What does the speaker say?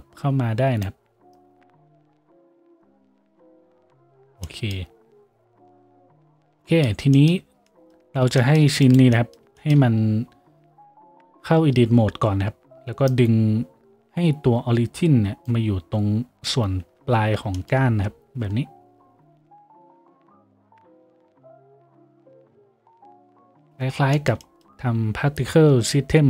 เข้ามาได้นะครับโอเคทีนี้เราจะให้ชิ้นนี้นะครับให้มันเข้า Edit Mode ก่อนนะครับแล้วก็ดึงให้ตัว Origin เนี่ยมาอยู่ตรงส่วนปลายของก้านนะครับแบบนี้คล้ายๆกับทำ Particle System